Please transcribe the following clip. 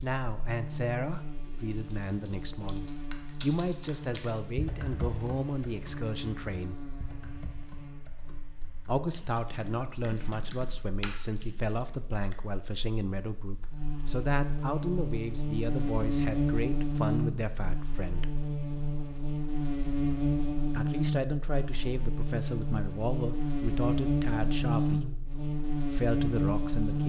Now, Aunt Sarah, pleaded Nan the next morning, you might just as well wait and go home on the excursion train. August Stout had not learned much about swimming since he fell off the plank while fishing in Meadow Brook, so that out in the waves the other boys had great fun with their fat friend. "At least I didn't try to shave the professor with my revolver," retorted Tad sharply. "Fell to the rocks in the cave."